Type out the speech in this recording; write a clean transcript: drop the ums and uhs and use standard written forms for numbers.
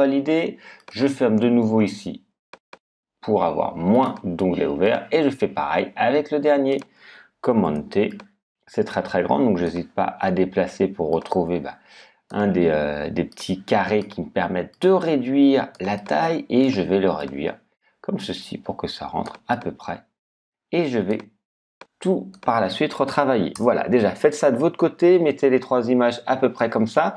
Valider, je ferme de nouveau ici pour avoir moins d'onglets ouverts et je fais pareil avec le dernier. Commande T, c'est très grand, donc j'hésite pas à déplacer pour retrouver un des petits carrés qui me permettent de réduire la taille et je vais le réduire comme ceci pour que ça rentre à peu près et je vais tout par la suite retravailler. Voilà, déjà faites ça de votre côté, mettez les 3 images à peu près comme ça.